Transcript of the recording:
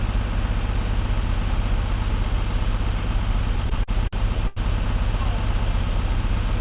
(no speech)